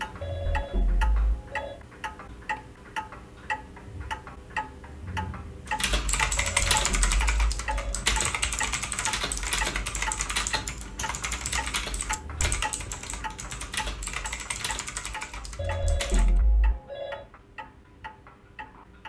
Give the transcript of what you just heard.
(no speech)